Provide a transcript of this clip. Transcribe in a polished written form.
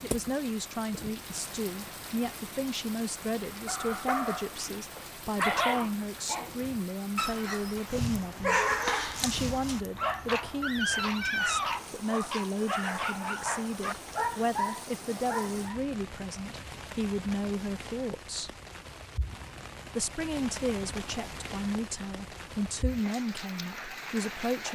It was no use trying to eat the stew, and yet the thing she most dreaded was to offend the gypsies by betraying her extremely unfavourable opinion of them, and she wondered, with a keenness of interest that no theologian could have exceeded, whether, if the devil were really present, he would know her thoughts. The springing tears were checked by Newtower when 2 men came up, whose approach